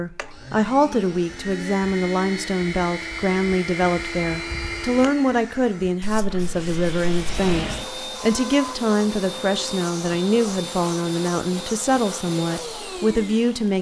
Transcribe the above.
I halted a week to examine the limestone belt grandly developed there, to learn what I could of the inhabitants of the river and its banks, and to give time for the fresh snow that I knew had fallen on the mountain to settle somewhat, with a view to making